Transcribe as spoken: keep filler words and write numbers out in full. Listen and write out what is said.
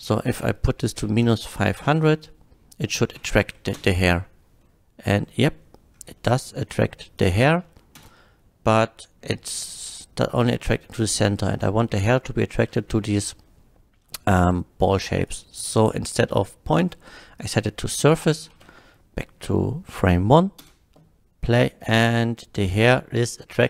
So if I put this to minus five hundred, it should attract the, the hair. And yep, it does attract the hair, but it's only attracted to the center, and I want the hair to be attracted to these um, ball shapes. So instead of point, I set it to surface, back to frame one, play, and the hair is attracted